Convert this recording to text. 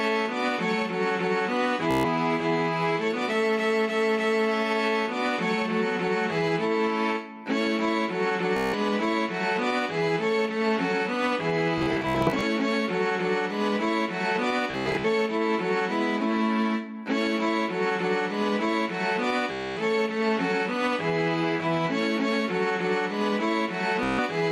(no speech)